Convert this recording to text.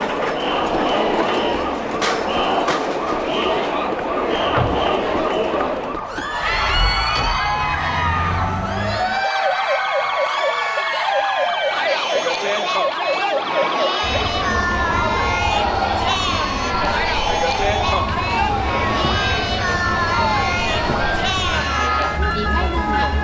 (no speech)